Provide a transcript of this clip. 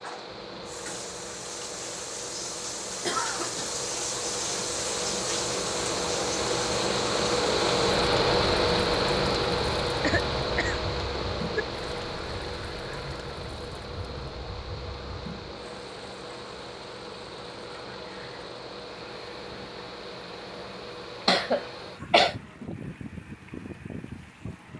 (no speech)